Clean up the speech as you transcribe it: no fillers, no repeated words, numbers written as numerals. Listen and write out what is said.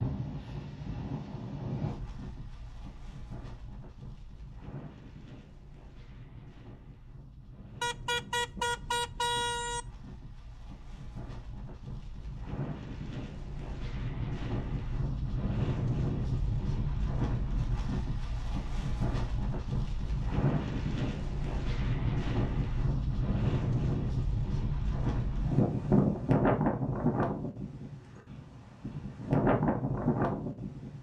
(no speech)